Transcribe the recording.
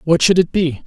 What should it be?